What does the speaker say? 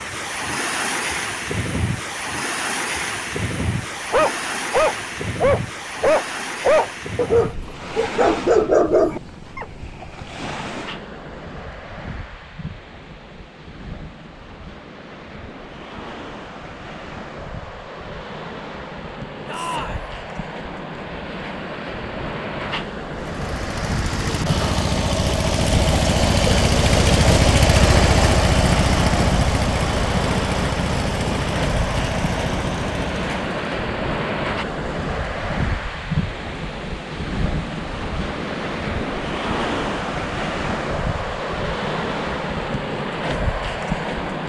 (no speech)